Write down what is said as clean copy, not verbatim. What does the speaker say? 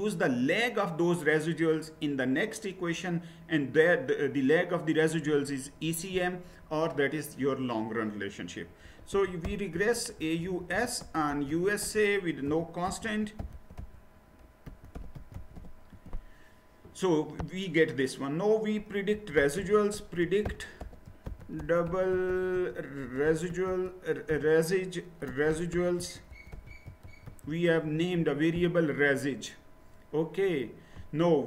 use the lag of those residuals in the next equation, and there the lag of the residuals is ECM, or that is your long run relationship. So we regress AUS on USA with no constant. So we get this one. Now we predict residuals, predict double residuals. We have named a variable resid. Okay, now